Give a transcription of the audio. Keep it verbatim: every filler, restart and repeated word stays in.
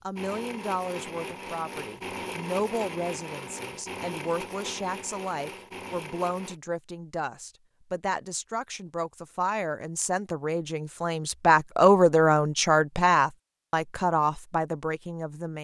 A million dollars worth of property, noble residences, and worthless shacks alike were blown to drifting dust. But that destruction broke the fire and sent the raging flames back over their own charred path, like cut off by the breaking of the main.